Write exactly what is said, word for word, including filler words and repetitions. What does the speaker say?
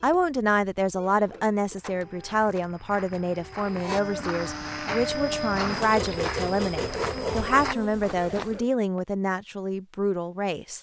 I won't deny that there's a lot of unnecessary brutality on the part of the native foremen and overseers, which we're trying gradually to eliminate. You'll have to remember, though, that we're dealing with a naturally brutal race.